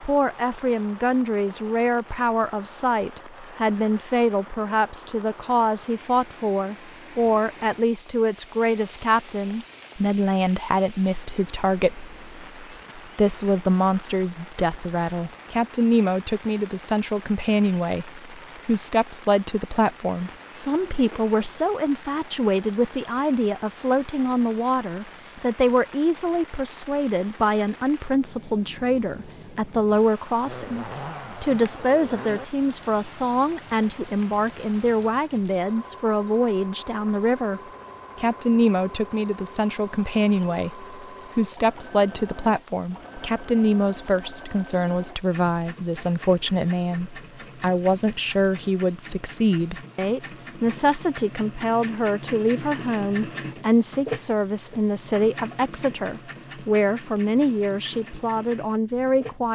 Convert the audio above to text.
Poor Ephraim Gundry's rare power of sight had been fatal perhaps to the cause he fought for, or at least to its greatest captain. Ned Land hadn't missed his target. This was the monster's death rattle. Captain Nemo took me to the central companionway, whose steps led to the platform. Some people were so infatuated with the idea of floating on the water that they were easily persuaded by an unprincipled trader at the lower crossing to dispose of their teams for a song and to embark in their wagon beds for a voyage down the river. Captain Nemo took me to the central companionway, whose steps led to the platform. Captain Nemo's first concern was to revive this unfortunate man. I wasn't sure he would succeed. Necessity compelled her to leave her home and seek service in the city of Exeter, where for many years she plodded on very quietly.